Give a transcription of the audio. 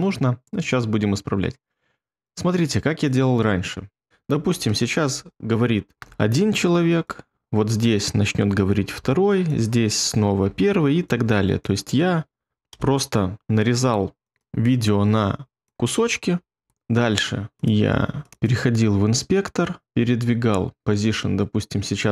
нужно, но сейчас будем исправлять. Смотрите, как я делал раньше. Допустим, сейчас говорит один человек, вот здесь начнет говорить второй, здесь снова первый и так далее. То есть я просто нарезал видео на кусочки. Дальше я переходил в инспектор, передвигал position, допустим, сейчас